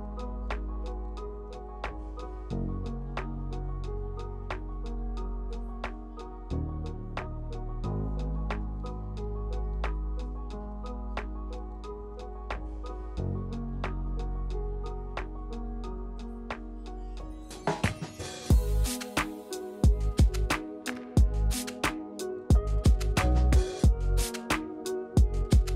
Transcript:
(no speech)